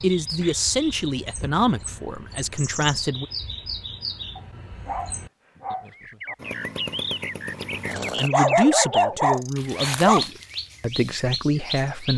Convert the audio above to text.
It is the essentially economic form, as contrasted with and reducible to a rule of value. At exactly half an